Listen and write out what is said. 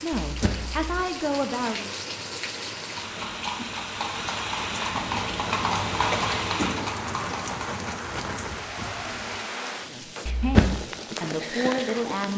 No, as I go about. Hang, and the poor little animal